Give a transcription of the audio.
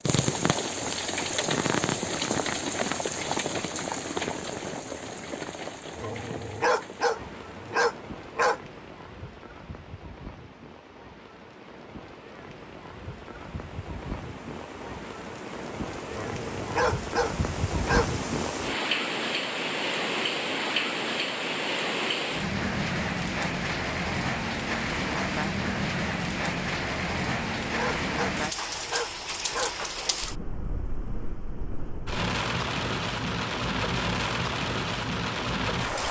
(no speech)